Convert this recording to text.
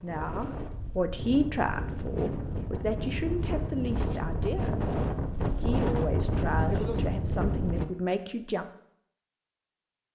Now, what he tried for was that you shouldn't have the least idea. He always tried to have something that would make you jump.